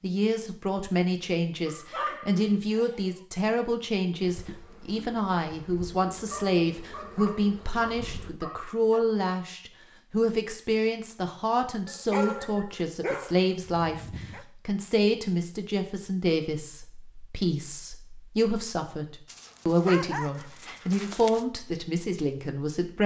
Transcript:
The years have brought many changes, and in view of these terrible changes, even I, who was once a slave, who have been punished with the cruel lash, who have experienced the heart and soul tortures of a slave's life, can say to Mr. Jefferson Davis, "Peace. You have suffered." To a waiting room, and informed that Mrs. Lincoln was at breakfast.